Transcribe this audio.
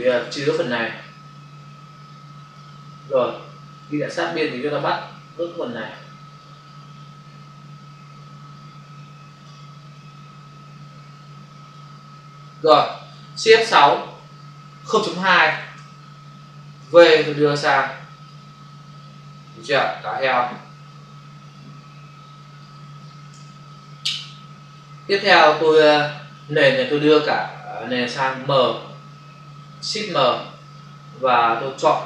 chứa phần này. Rồi khi đã sát biên thì chúng ta bắt nốt phần này. Rồi CF6 0.2 V tôi đưa sang, được chưa? Cá heo. Tiếp theo tôi nền này tôi đưa cả nền sang M, Shift M và tôi chọn